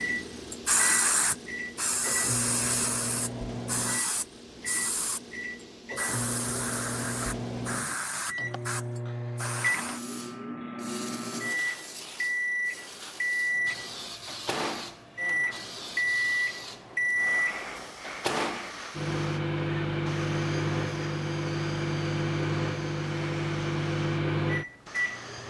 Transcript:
(no speech)